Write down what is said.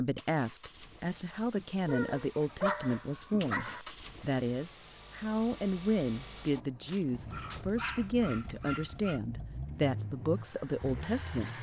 been asked as to how the canon of the Old Testament was formed. That is, how and when did the Jews first begin to understand that the books of the Old Testament